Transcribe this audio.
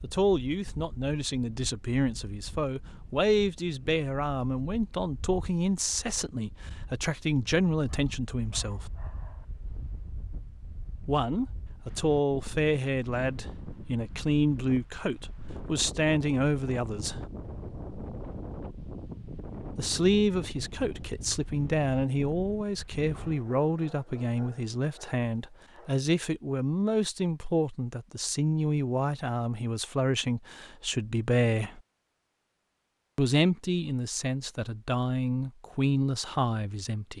The tall youth, not noticing the disappearance of his foe, waved his bare arm and went on talking incessantly, attracting general attention to himself. One, a tall, fair-haired lad in a clean blue coat, was standing over the others. The sleeve of his coat kept slipping down, and he always carefully rolled it up again with his left hand, as if it were most important that the sinewy white arm he was flourishing should be bare. It was empty in the sense that a dying, queenless hive is empty.